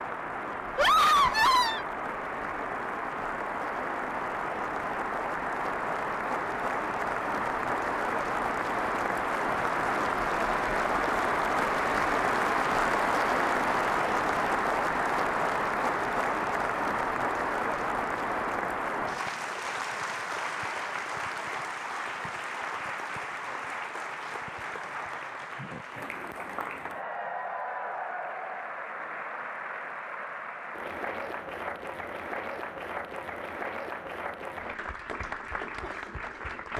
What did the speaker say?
(no speech)